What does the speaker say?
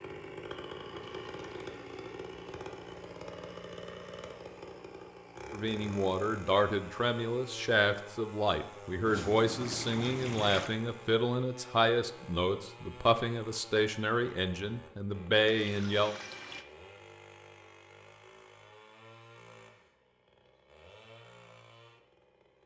Intervening water darted tremulous shafts of light. We heard voices singing and laughing, a fiddle in its highest notes, the puffing of a stationary engine, and the bay and yelp.